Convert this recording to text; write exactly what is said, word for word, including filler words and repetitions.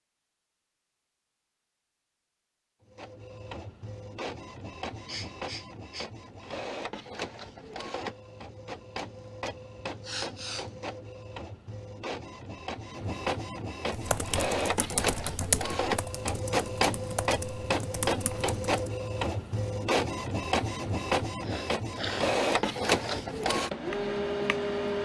(no speech)